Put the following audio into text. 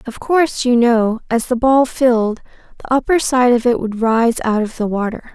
Of course, you know, as the ball filled, the upper side of it would rise out of the water.